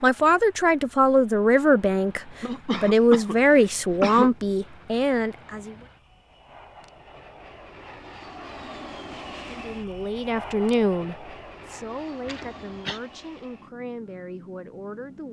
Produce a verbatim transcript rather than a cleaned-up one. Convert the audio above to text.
My father tried to follow the riverbank, but it was very swampy, and as he went in the late afternoon, so late that the merchant in Cranberry who had ordered the